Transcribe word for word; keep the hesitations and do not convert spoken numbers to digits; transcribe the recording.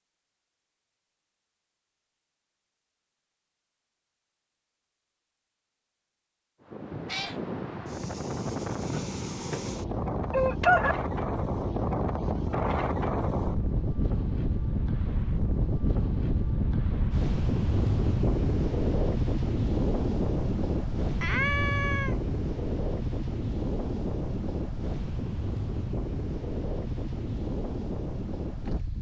Ah!